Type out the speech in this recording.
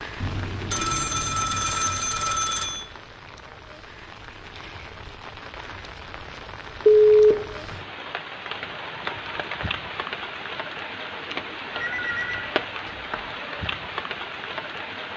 (no speech)